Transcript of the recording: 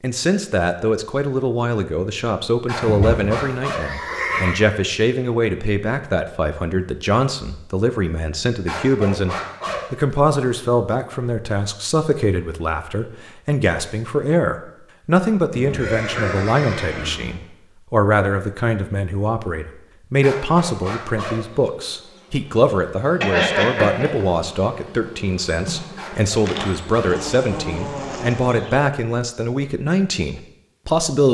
And since that, though it's quite a little while ago, the shop's open till 11 every night now. And Jeff is shaving away to pay back that $500 that Johnson, the livery man, sent to the Cubans, and the compositors fell back from their task suffocated with laughter and gasping for air. Nothing but the intervention of the linotype machine, or rather of the kind of men who operate it, made it possible to print these books. Pete Glover at the hardware store bought Nippewa stock at 13 cents and sold it to his brother at 17 and bought it back in less than a week at 19. Possibility